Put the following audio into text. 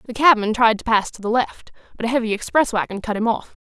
The cabman tried to pass to the left, but a heavy express wagon cut him off.